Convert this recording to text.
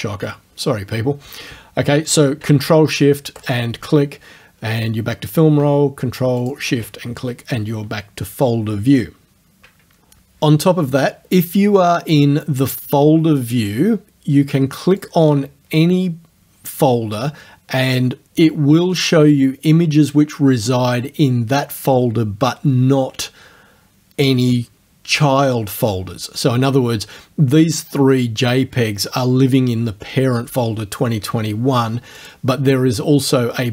Shocker. Sorry, people. Okay, so Control Shift and click, and you're back to film roll. Control Shift and click, and you're back to folder view. On top of that, if you are in the folder view, you can click on any folder and it will show you images which reside in that folder, but not any child folders. So in other words, these 3 JPEGs are living in the parent folder 2021, but there is also a